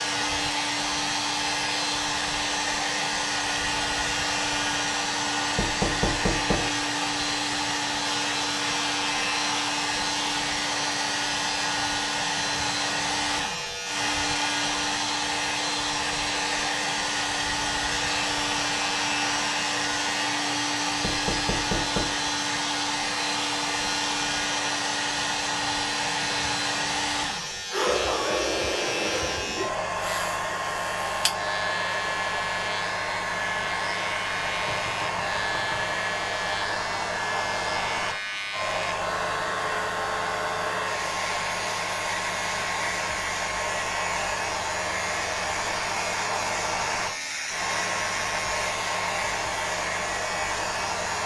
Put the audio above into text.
(no speech)